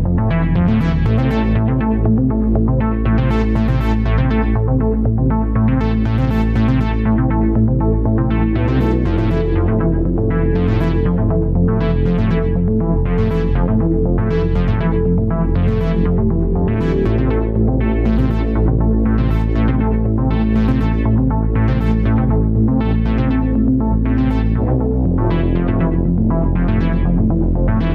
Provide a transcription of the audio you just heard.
(no speech)